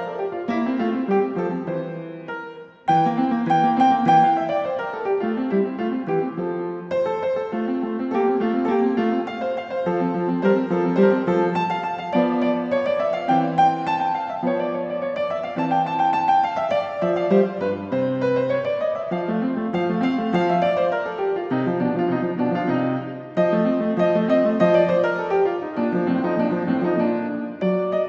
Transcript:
(no speech)